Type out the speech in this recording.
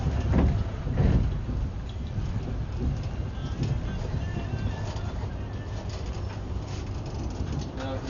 (no speech)